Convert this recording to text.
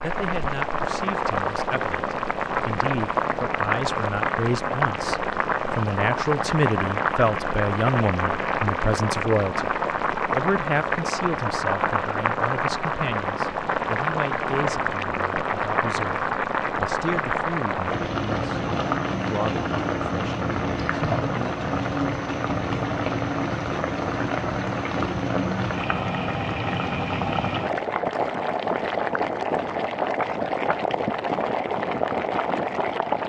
that they had not perceived him was evident. Indeed, her eyes were not raised once, from the natural timidity felt by a young woman in the presence of royalty. Edward half concealed himself behind one of his companions, that he might gaze upon her without reserve, and steered the food into the hands who are the fresh